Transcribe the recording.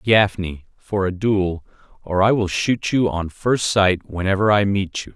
Gafney, for a duel, or I will shoot you on first sight whenever I meet you."